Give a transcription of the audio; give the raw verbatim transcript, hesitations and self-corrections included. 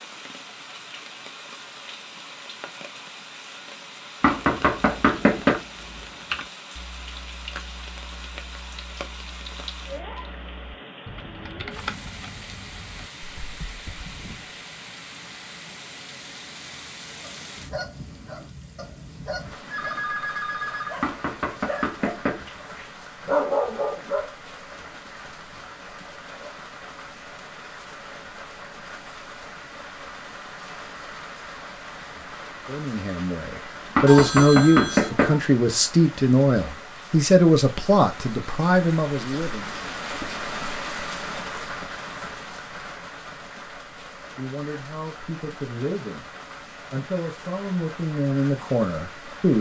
Birmingham way. But it was no use. The country was steeped in oil. He said it was a plot to deprive him of his living. He wondered how people could live in it, until a solemn-looking man in the corner, who,